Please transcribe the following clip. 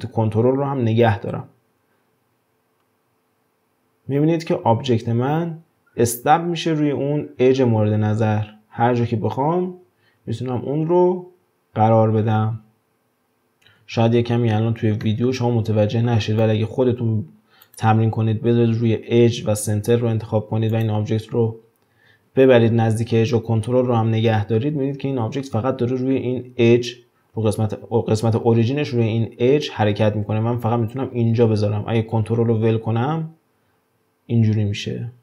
کنترل رو هم نگه دارم. میبینید که آبجکت من استاب میشه روی اون ایج مورد نظر. هر جا که بخوام میتونم اون رو قرار بدم. شاید یه کمی الان توی ویدیو شما متوجه نشید، ولی اگه خودتون تمرین کنید بذارید روی ایج و سنتر رو انتخاب کنید و این آبجکت رو ببرید نزدیک ایج و کنترل رو هم نگه دارید، میبینید که این آبجکت فقط داره روی این ایج رو قسمت اوریجینش روی این ایج حرکت میکنه. من فقط میتونم اینجا بذارم. اگه کنترل رو ول کنم اینجوری میشه.